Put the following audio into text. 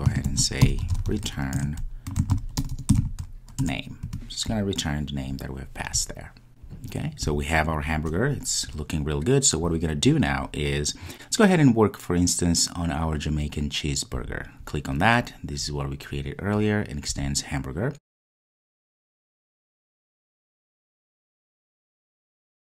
Go ahead and say return name. Just going to return the name that we've passed there. Okay, so we have our hamburger. It's looking real good. So what we're going to do now is let's go ahead and work, for instance, on our Jamaican cheeseburger. Click on that. This is what we created earlier, and extends hamburger.